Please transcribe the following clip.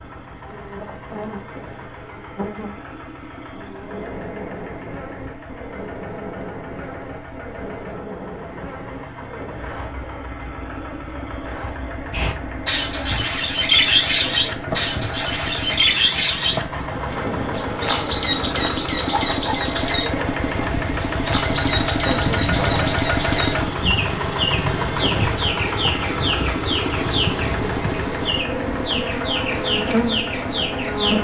(no speech)